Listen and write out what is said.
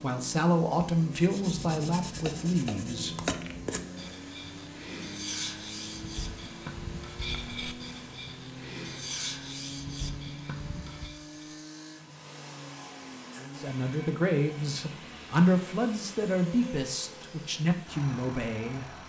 while sallow autumn fills thy lap with leaves. And under the graves, under floods that are deepest, which Neptune obey,